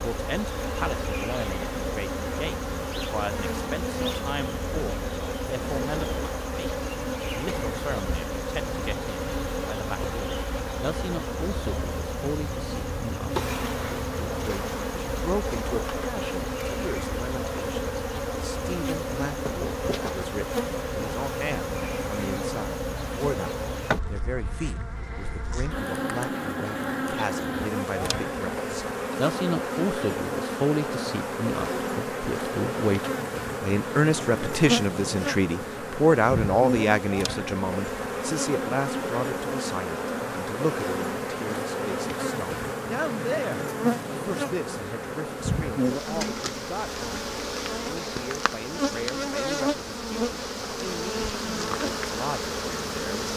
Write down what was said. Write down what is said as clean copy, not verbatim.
Or to enter the Palace of Learning at the Great Gate requires an expensive time and force, therefore men of faith, little ceremony of attempt to get in by the back door. Does he not also only to see enough? Broke into a passion of tears and lamentations. Stephen Blackpool was written in his own hand on the inside. Before them, at their very feet, was the brink of a black and white chasm hidden by the big grass. Does he not also do this wholly to seek from the political wager? By an earnest repetition of this entreaty, poured out in all the agony of such a moment, Sissy at last brought it to be silent, and to look at her in the tearless face of stone. Down there! First this, and her terrific scream was all that was got from her. Any fear, by any prayer, by any requisition, any need, lodging there,